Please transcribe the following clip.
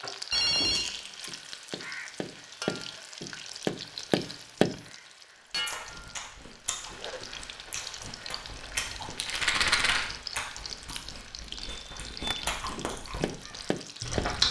(no speech)